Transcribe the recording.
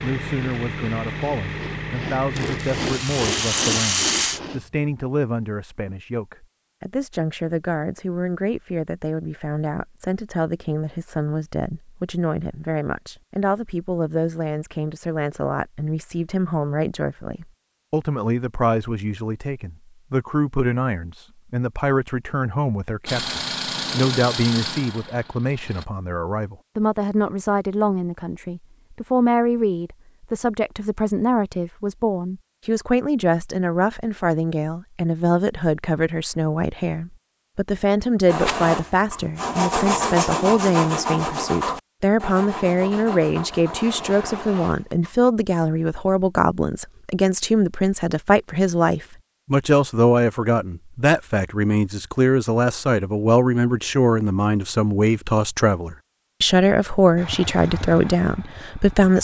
No sooner was Granada fallen than thousands of desperate Moors left the land, disdaining to live under a Spanish yoke. At this juncture the guards, who were in great fear that they would be found out, sent to tell the king that his son was dead, which annoyed him very much. And all the people of those lands came to Sir Launcelot and received him home right joyfully. Ultimately the prize was usually taken, the crew put in irons, and the pirates returned home with their captive, no doubt being received with acclamation upon their arrival. The mother had not resided long in the country before Mary Read, the subject of the present narrative, was born. She was quaintly dressed in a ruff and farthingale, and a velvet hood covered her snow-white hair. But the Phantom did but fly the faster, and the prince spent the whole day in this vain pursuit. Thereupon the fairy, in her rage, gave 2 strokes of her wand, and filled the gallery with horrible goblins, against whom the prince had to fight for his life. Much else, though, I have forgotten. That fact remains as clear as the last sight of a well-remembered shore in the mind of some wave-tossed traveler. A shudder of horror, she tried to throw it down, but found that